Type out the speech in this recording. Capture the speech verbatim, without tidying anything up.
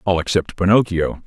all except Pinocchio.